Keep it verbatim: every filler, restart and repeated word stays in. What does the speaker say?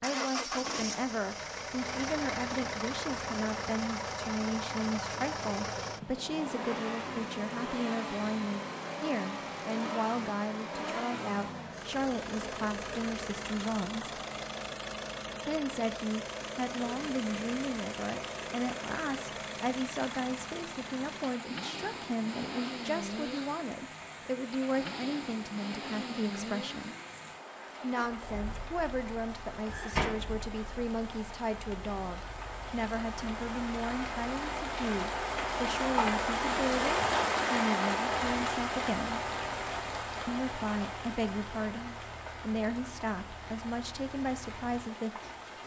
I less hope than ever. Yet even her evident wishes cannot bend his determination in his trifle. But she is a good little creature, happy in her blindness. Here," and while Guy lifted Charles out, Charlotte was clasped in her sister's arms. "Then," said he, "had long been dreaming over it, and at last, as he saw Guy's face looking upwards, it struck him that it was just what he wanted. It would be worth anything to him to catch the expression. "Nonsense! Who ever dreamt that my sisters were to be three monkeys tied to a dog?" Never had temper been more entirely subdued, for surely if he could bear this, he need never fear himself again. In reply, "I beg your pardon," and there he stopped, as much taken by surprise at the